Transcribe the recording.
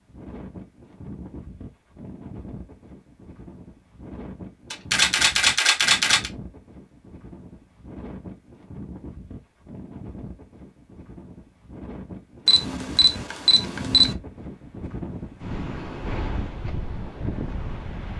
(no speech)